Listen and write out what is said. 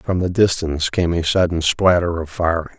From the distance came a sudden splatter of firing.